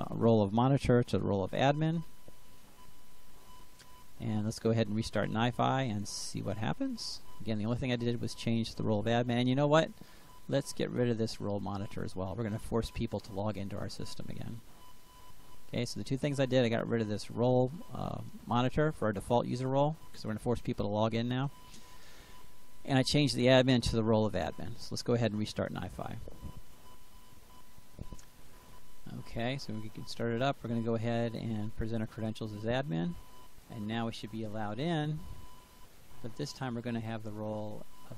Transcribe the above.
role of monitor to the role of admin. And let's go ahead and restart NiFi and see what happens. Again, the only thing I did was change the role of admin. And you know what? Let's get rid of this role monitor as well. We're going to force people to log into our system again. Okay, so the two things I did, I got rid of this role monitor for our default user role, because we're going to force people to log in now. And I changed the admin to the role of admin. So let's go ahead and restart NiFi. Okay, so we can start it up. We're going to go ahead and present our credentials as admin. And now we should be allowed in. But this time we're going to have the role of